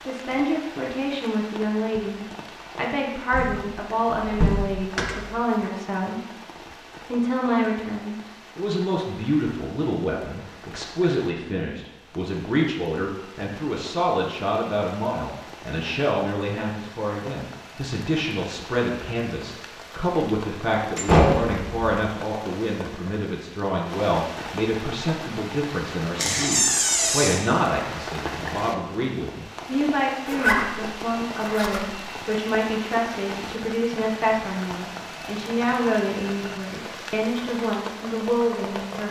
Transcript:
Suspend your flirtation with the young lady. I beg pardon of all other young ladies for calling her so. Until my return. It was a most beautiful little weapon, exquisitely finished. It was a breech loader and threw a solid shot about a mile, and a shell nearly half as far again. This additional spread of canvas, coupled with the fact that we were running far enough off the wind to permit of its drawing well, made a perceptible difference in our speed. Quite a nod, I considered, and Bob agreed with me. Knew by experience the form of letter which might be trusted to produce an effect on her, and she now wrote it in these words, banished at once from the whirlwind of her